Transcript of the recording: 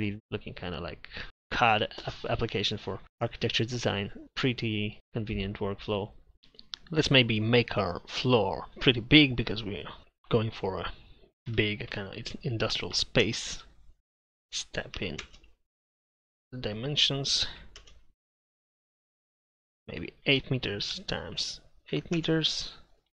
looking kind of like CAD application for architecture design. Pretty convenient workflow. Let's maybe make our floor pretty big because we're going for a big kind of industrial space. Step in the dimensions. Maybe 8 meters times 8 meters.